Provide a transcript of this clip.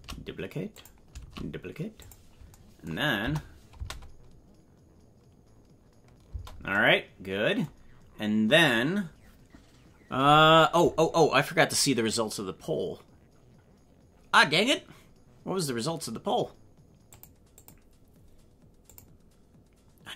duplicate, duplicate, and then, all right, good. And then, I forgot to see the results of the poll. Ah, dang it. What was the results of the poll?